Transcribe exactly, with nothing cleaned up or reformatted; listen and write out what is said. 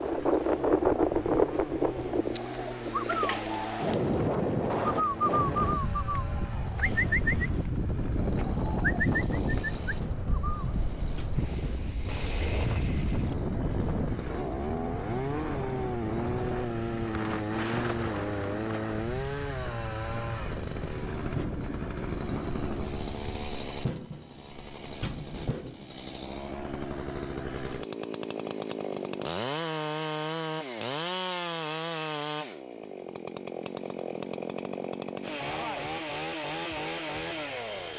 (no speech)